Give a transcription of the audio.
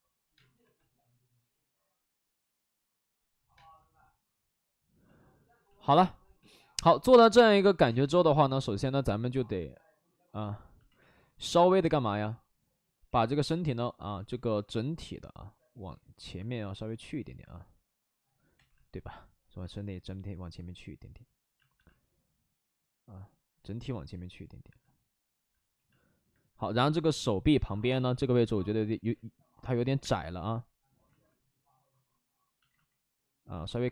好了，好，做到这样一个感觉之后的话呢，首先呢，咱们就得稍微的干嘛呀？把这个身体呢这个整体的往前面要稍微去一点点对吧？所以身体整体往前面去一点点整体往前面去一点点。好，然后这个手臂旁边呢，这个位置我觉得它有点窄了稍微